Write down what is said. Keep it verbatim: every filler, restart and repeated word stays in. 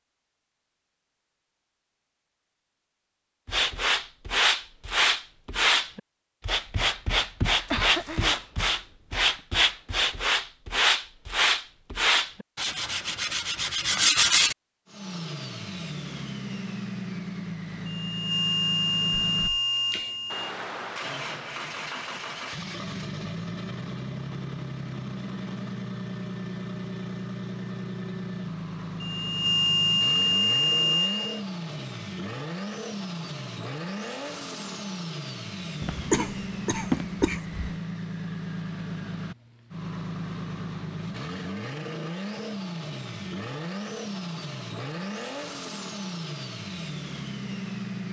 (no speech)